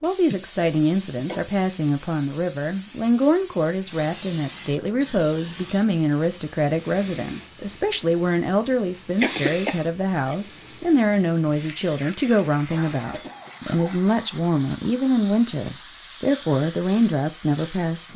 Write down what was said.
While these exciting incidents are passing upon the river, Llangorren Court is wrapped in that stately repose, becoming an aristocratic residence, especially where an elderly spinster is head of the house and there are no noisy children to go romping about, and is much warmer even in winter. Therefore, the raindrops never pass